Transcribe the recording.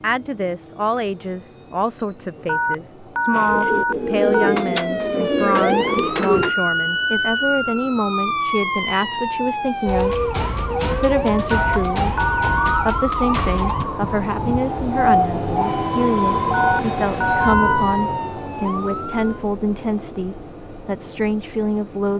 Add to this all ages, all sorts of faces, small, pale young men, and bronzed, longshoremen. If ever at any moment she had been asked what she was thinking of, she could have answered truly. Of the same thing, of her happiness and her unhappiness, hearing it, he felt come upon him with tenfold intensity that strange feeling of loathing